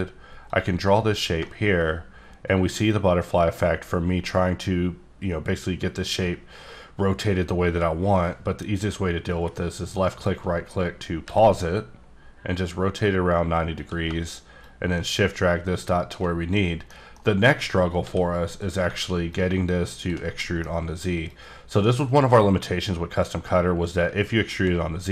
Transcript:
I can draw this shape here, and we see the butterfly effect from me trying to, basically get this shape rotated the way that I want. But the easiest way to deal with this is left click, right click to pause it, and just rotate it around 90 degrees, and then shift drag this dot to where we need. The next struggle for us is actually getting this to extrude on the Z. So this was one of our limitations with Custom Cutter, was that if you extrude it on the Z,